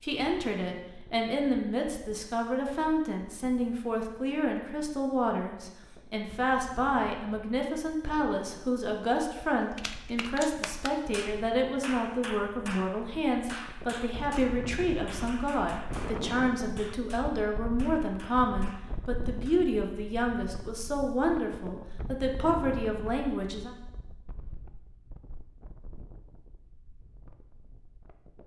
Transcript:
She entered it, and in the midst discovered a fountain, sending forth clear and crystal waters, and fast by a magnificent palace, whose august front impressed the spectator that it was not the work of mortal hands, but the happy retreat of some god. The charms of the two elder were more than common, but the beauty of the youngest was so wonderful that the poverty of language is